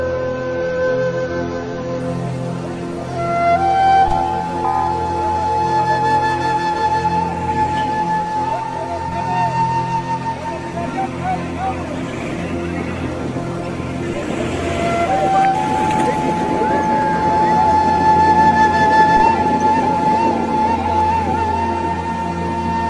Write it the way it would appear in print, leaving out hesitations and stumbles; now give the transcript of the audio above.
(no speech)